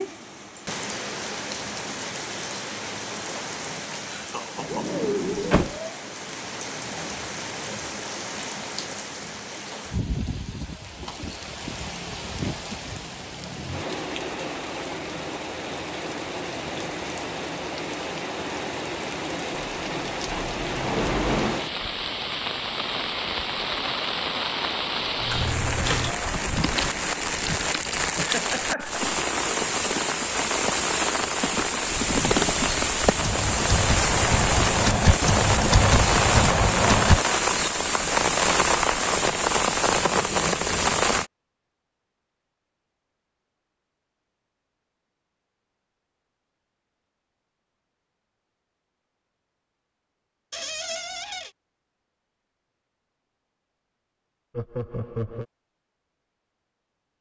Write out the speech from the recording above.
(no speech)